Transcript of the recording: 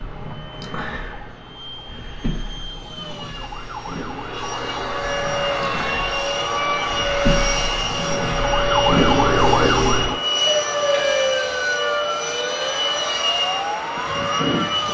(no speech)